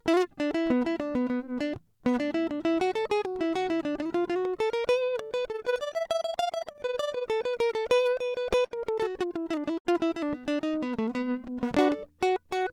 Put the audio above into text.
(no speech)